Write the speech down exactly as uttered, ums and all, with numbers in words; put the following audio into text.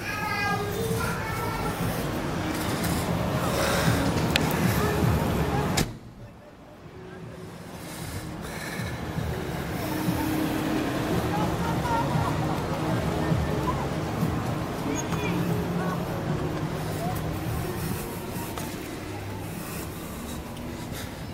(no speech)